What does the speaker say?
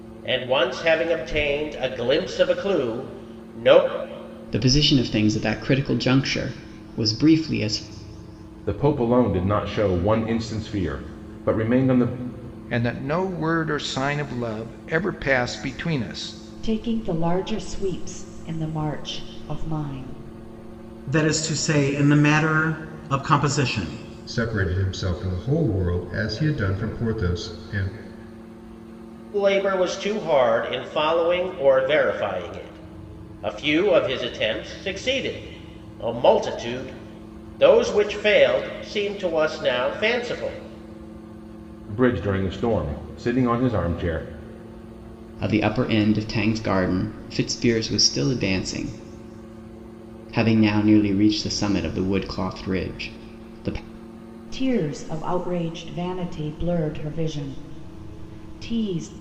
And once having obtained a glimpse of a clue, note the position of things at that critical juncture was briefly as... The Pope alone did not show one instant's fear, but remained on the... And that no word or sign of love ever passed between us. Taking the larger sweeps in the march of mind. That is to say, in the matter of composition. Separated himself from the whole world as he had done from Porthos, and... Labor was too hard in following or verifying it. A few of his attempts succeeded. A multitude, those which failed, seem to us now fanciful. Bridge during the storm, sitting on his armchair. At the upper end of Tang's garden, Fitzpiers was still advancing, having now nearly reached the summit of the wood-clothed ridge. Tears of outraged vanity blurred her vision. Teased